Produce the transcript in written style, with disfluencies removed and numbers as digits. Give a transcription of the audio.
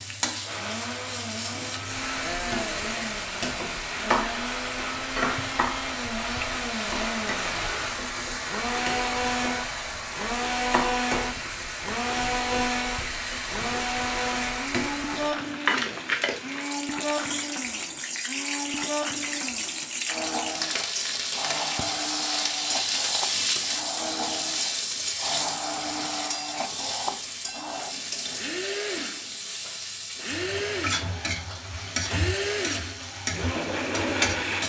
(no speech)